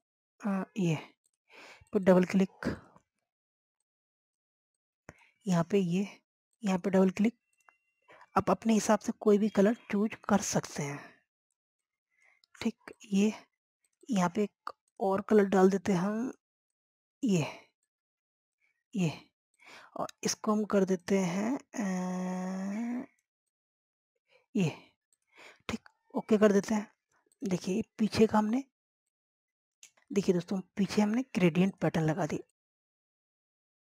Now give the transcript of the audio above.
ये तो double click, यहाँ पे यहाँ पे डबल क्लिक। आप अपने हिसाब से कोई भी कलर चूज कर सकते हैं। ठीक, ये यहाँ पे एक और कलर डाल देते हैं हम, ये और इसको हम कर देते हैं ये। ठीक, ओके कर देते हैं। देखिए पीछे का हमने, देखिए दोस्तों पीछे हमने ग्रेडियंट पैटर्न लगा दिया।